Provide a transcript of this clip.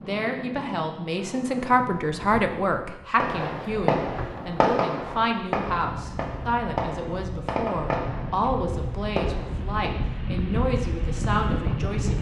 There he beheld masons and carpenters hard at work, hacking and hewing, and building a fine new house. Silent as it was before, all was ablaze with light and noisy with the sound of rejoicing